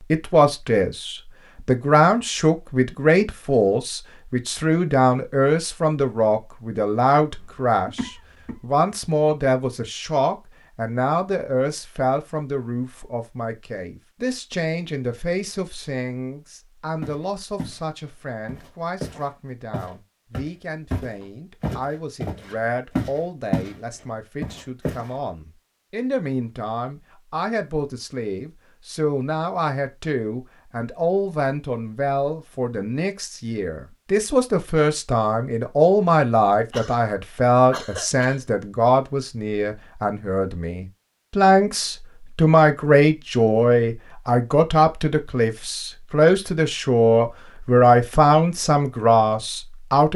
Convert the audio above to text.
It was this. The ground shook with great force, which threw down earth from the rock with a loud crash. Once more there was a shock, and now the earth fell from the roof of my cave. This change in the face of things and the loss of such a friend quite struck me down. Weak and faint, I was in dread all day lest my fit should come on. In the meantime, I had bought a slave, so now I had two, and all went on well for the next year. This was the first time in all my life that I had felt a sense that God was near and heard me. Planks, to my great joy, I got up to the cliffs, close to the shore, where I found some grass, out